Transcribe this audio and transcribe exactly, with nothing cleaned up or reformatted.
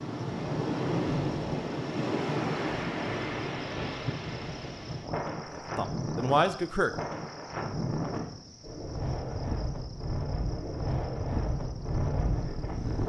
Tamam. Den wise gekirkt.